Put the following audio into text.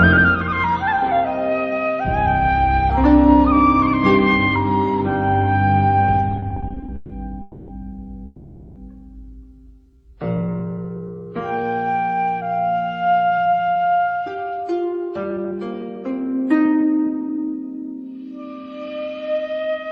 (no speech)